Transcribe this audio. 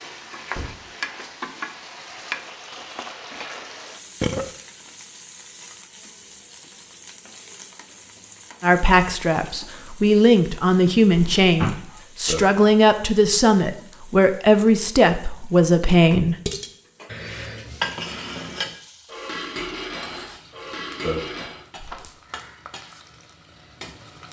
Our pack straps, we linked on the human chain, struggling up to the summit where every step was a pain.